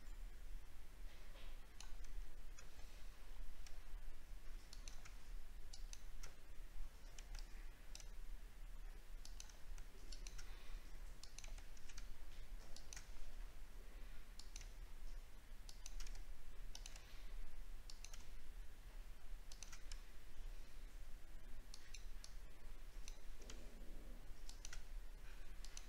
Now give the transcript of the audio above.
(no speech)